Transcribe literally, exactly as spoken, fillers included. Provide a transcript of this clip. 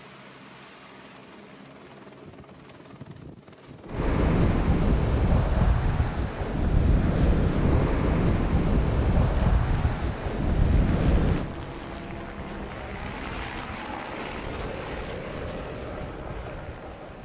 (no speech)